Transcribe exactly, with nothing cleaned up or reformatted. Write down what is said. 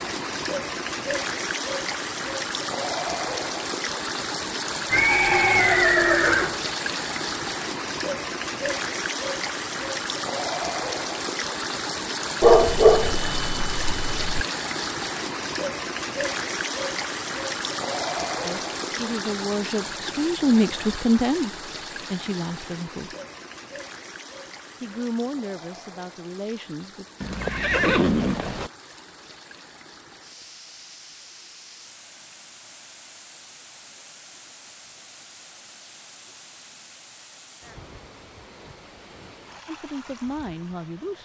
It is a worship strangely mixed with contempt. And she laughed a little. He grew more nervous about the relations but confidence of mine while you lose